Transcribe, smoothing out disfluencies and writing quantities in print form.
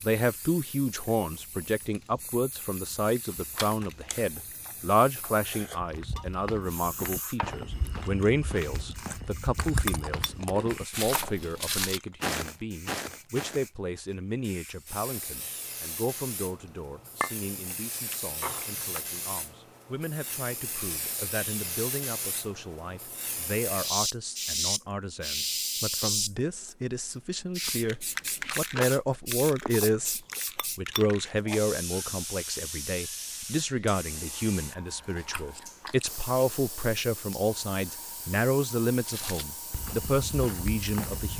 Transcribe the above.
They have 2 huge horns projecting upwards from the sides of the crown of the head, large flashing eyes, and other remarkable features. When rain fails, the couple females model a small figure of a naked human being, which they place in a miniature palanquin and go from door to door, singing indecent songs and collecting alms. Women have tried to prove that in the building up of social life, they are artists and not artisans. But from this, it is sufficiently clear what manner of work it is, which grows heavier and more complex every day, disregarding the human and the spiritual. Its powerful pressure from all sides narrows the limits of home, the personal region of the human.